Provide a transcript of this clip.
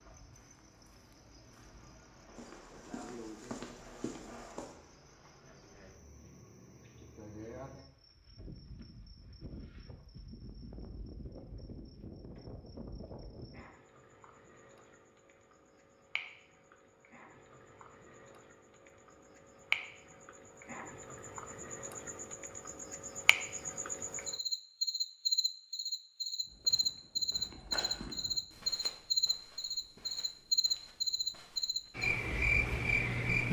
(no speech)